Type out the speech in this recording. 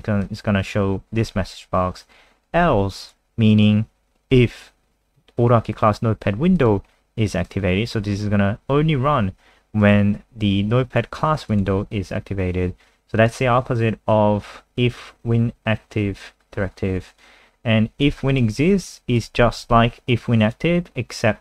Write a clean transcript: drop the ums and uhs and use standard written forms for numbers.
it's gonna show this message box. Else meaning if Autarky class notepad window is activated. So this is gonna only run when the notepad class window is activated. So that's the opposite of if when active directive. And if when exists is just like if when active, except